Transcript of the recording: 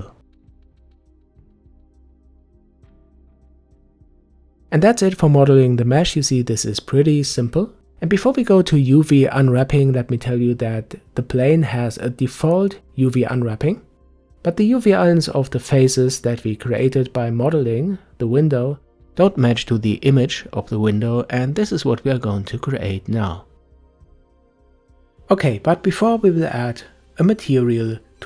And that's it for modeling the mesh. You see, this is pretty simple. And before we go to UV unwrapping, let me tell you that the plane has a default UV unwrapping, but the UV islands of the faces that we created by modeling the window don't match to the image of the window, and this is what we are going to create now. Okay, but before we will add a material